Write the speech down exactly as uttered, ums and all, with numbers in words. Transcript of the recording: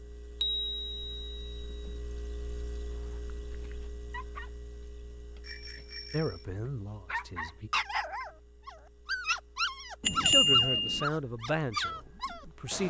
Terrapin lost his beak. Children heard the sound of a banjo and proceeded